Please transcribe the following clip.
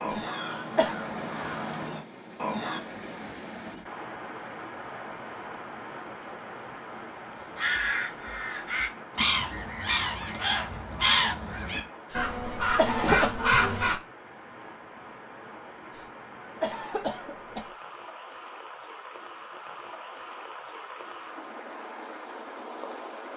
(no speech)